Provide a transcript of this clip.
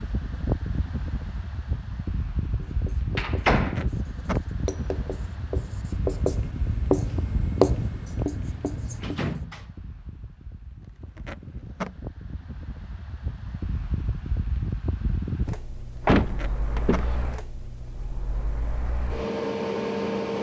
(no speech)